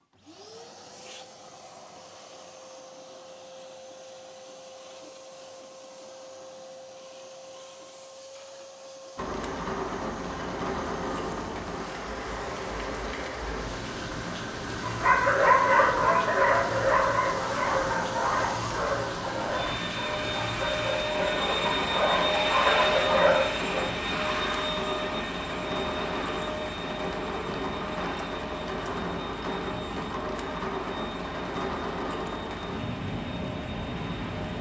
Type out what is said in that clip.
(no speech)